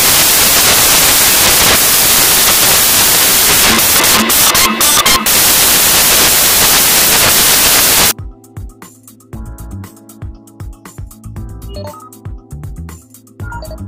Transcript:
(no speech)